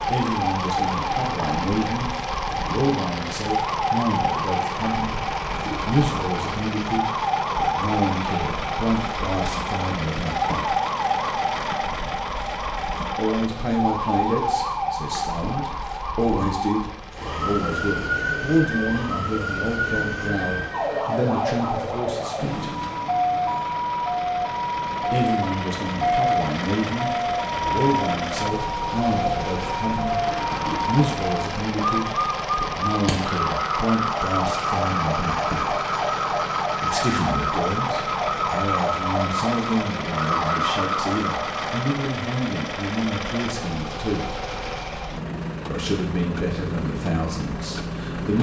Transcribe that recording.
Everyone just on the pipeline waiting, rolled on himself, knowing that the death company, miserable as it may be, no one cared. One last final movement. Always pay my plane debts, says Starlight. Always did, always will. Towards morning I heard the old dog growl, and then the tramp of horses' feet. Everyone just on the pipeline leaving, rolled on himself, knowing that the death company, miserable as it may be, no one cared. One last final movement. It's different with boys. There I find some of them in no way shakes either, and nibbling handling and on the clear schemes too. I should have been better than the thousands.